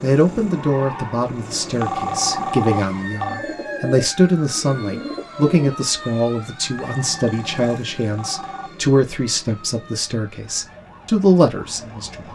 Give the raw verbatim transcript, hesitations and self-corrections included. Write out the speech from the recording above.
They had opened the door at the bottom of the staircase, giving on the yard, and they stood in the sunlight, looking at the scrawl of the two unsteady childish hands two or three steps up the staircase, to the letters in Mister